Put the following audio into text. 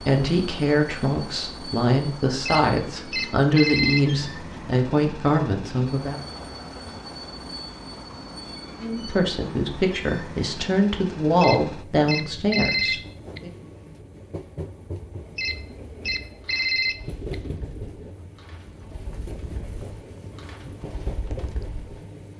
Antique hair trunks line the sides, under the eaves, and white garments over them. A person whose picture is turned to the wall downstairs.